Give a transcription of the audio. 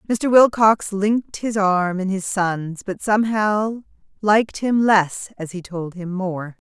Mr. Wilcox linked his arm in his son's, but somehow liked him less as he told him more.